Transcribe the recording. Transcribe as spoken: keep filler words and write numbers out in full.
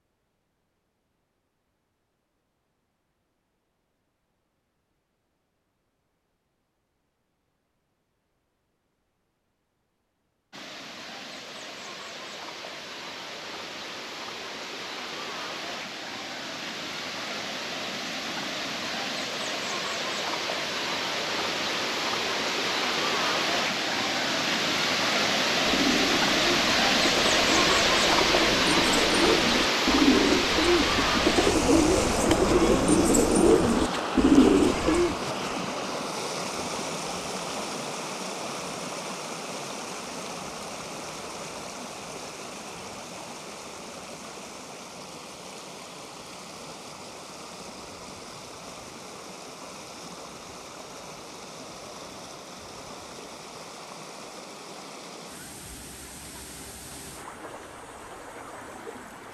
(no speech)